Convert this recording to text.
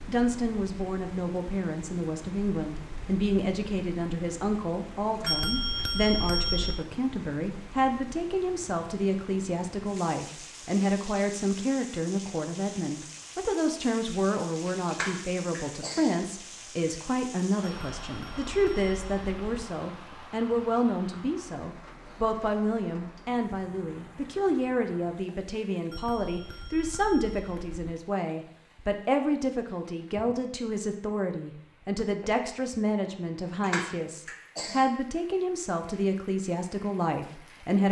Dunstan was born of noble parents in the west of England, and being educated under his uncle, Aldhelm, then Archbishop of Canterbury, had betaken himself to the ecclesiastical life, and had acquired some character in the court of Edmund. Whether those terms were or were not too favorable to France is quite another question. The truth is that they were so, and were well known to be so, both by William and by Louis. The peculiarity of the Batavian polity threw some difficulties in his way, but every difficulty gelded to his authority and to the dexterous management of Heinsius, had betaken himself to the ecclesiastical life, and had